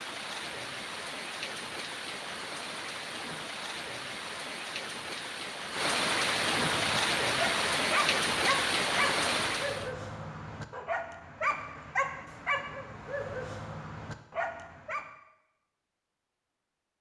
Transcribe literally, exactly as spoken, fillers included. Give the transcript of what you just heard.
(no speech)